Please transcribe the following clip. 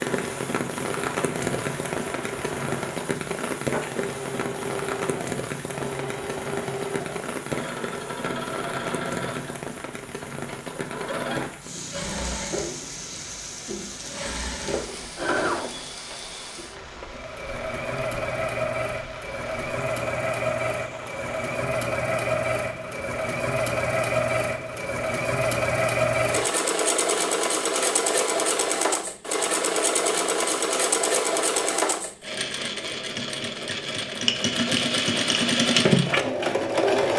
(no speech)